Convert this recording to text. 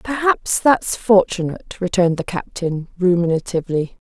"Perhaps that's fortunate," returned the captain ruminatively.